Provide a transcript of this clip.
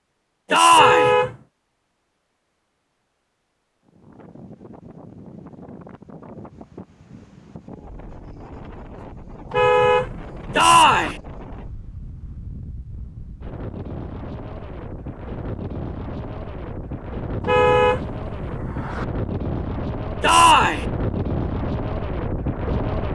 Die! Die! Die!